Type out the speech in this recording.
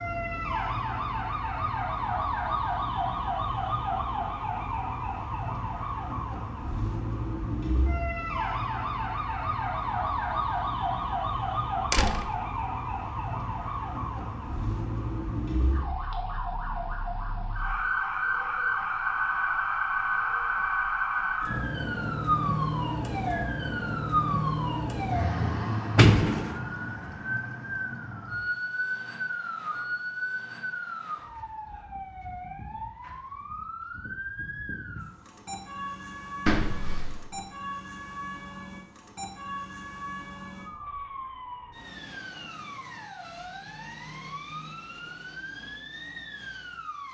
(no speech)